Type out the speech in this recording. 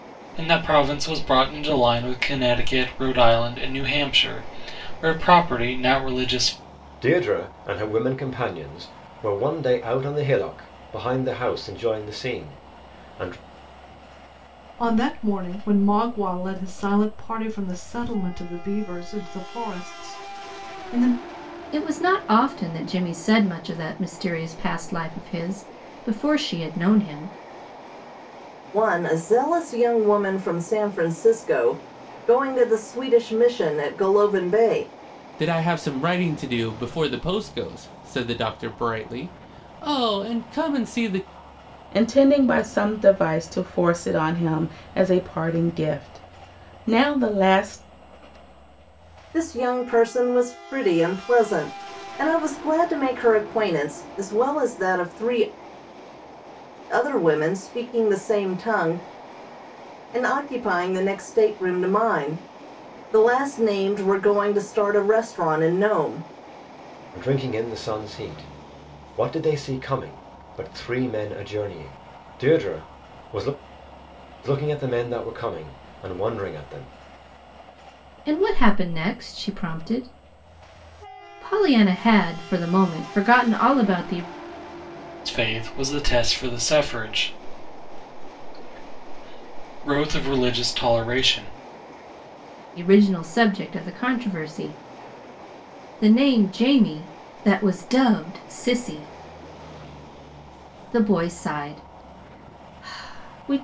and that province was brought into line with Connecticut, Rhode Island, and New Hampshire, where property, not religious. Deirdre and her women companions were one day out on the hillock behind the house enjoying the scene, and on that morning, when Magua led his silent party from the settlement of the beavers into the forests, it was not often that Jimmy said much of that mysterious past life of his before she had known him. A zealous young woman from San Francisco, going to the Swedish mission at Golovin Bay. Did I have some writing to do before the post goes? Said the doctor brightly. Oh, and come and see the... intending by some device to force it on him as a parting gift. Now the last... This young person was pretty and pleasant, and I was glad to make her acquaintance, as well as that of 3 other women speaking the same tongue and occupying the next stateroom to mine. The last named were going to start a restaurant in Nome. Drinking in the sun's heat, what did they see coming but 3 men a-journeying? Deirdre was looking at the men that were coming and wondering at them. And what happened next? She prompted. Pollyanna had, for the moment, forgotten all about the... Faith was the test for the suffrage. Growth of religious toleration. The original subject of the controversy. The name Jamie that was dubbed Sissy. The boy sighed.